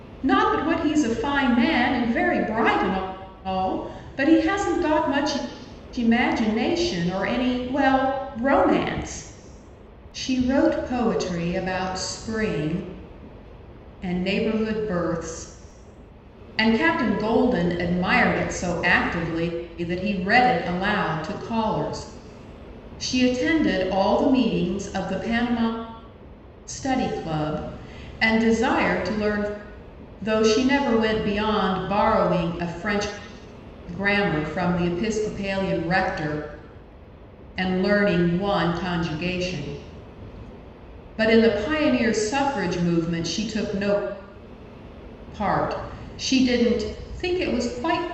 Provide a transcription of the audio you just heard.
Not but what he's a fine man and very bright and all, but he hasn't got much imagination or any, well, romance. She wrote poetry about spring and neighborhood births, and Captain Golden admired it so actively that he read it aloud to callers. She attended all the meetings of the Panama Study Club and desired to learn, though she never went beyond borrowing a French grammar from the Episcopalian rector and learning one conjugation. But in the pioneer suffrage movement she took no part. She didn't think it was quite